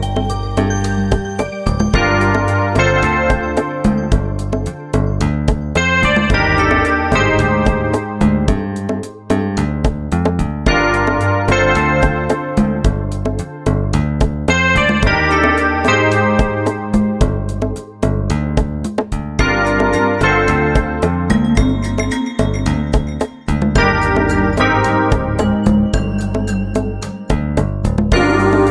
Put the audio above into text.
(no speech)